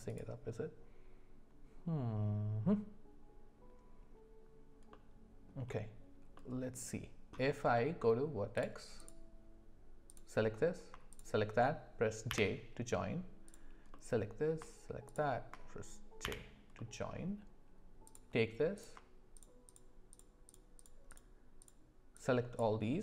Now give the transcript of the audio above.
it up, is it? Okay, let's see. If I go to vertex, select this, select that, press J to join, select this, select that, press J to join, take this, select all these,